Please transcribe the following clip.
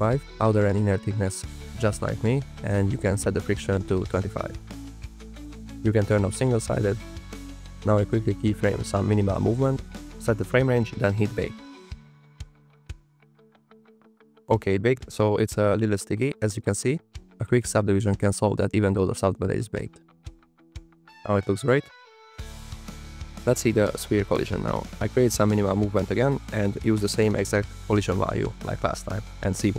5, outer and inner thickness just like me, and you can set the friction to 25. You can turn off single-sided. Now I quickly keyframe some minimal movement, set the frame range, then hit bake. Okay, it baked, so it's a little sticky, as you can see. A quick subdivision can solve that even though the soft body is baked. Now it looks great. Let's see the sphere collision now. I create some minimal movement again and use the same exact collision value like last time and see